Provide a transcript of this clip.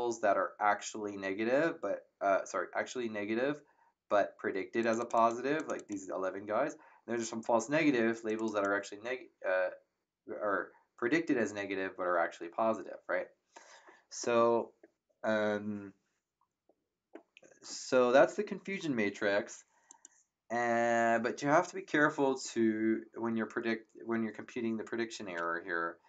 that are actually negative, but predicted as a positive, like these 11 guys. And there's some false negative labels that are actually predicted as negative, but are actually positive, right? So, so that's the confusion matrix. But you have to be careful when you're computing the prediction error here.